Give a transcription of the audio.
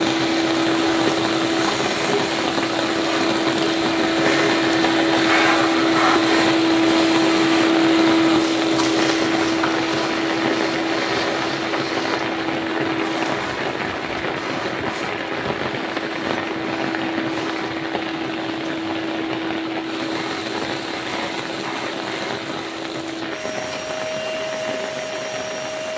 (no speech)